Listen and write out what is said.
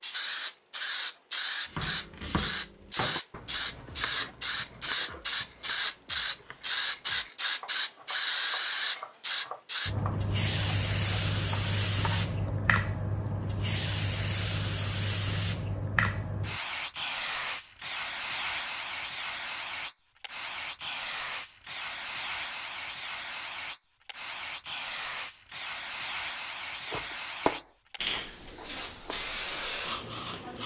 (no speech)